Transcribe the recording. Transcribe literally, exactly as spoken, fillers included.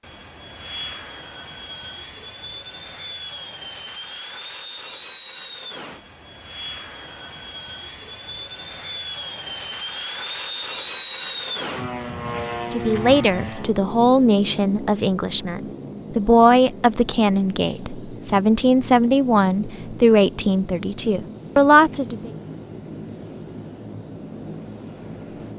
To be later to the whole nation of Englishmen. The Boy of the Cannon Gate, seventeen seventy-one through eighteen thirty-two. There were lots of debates.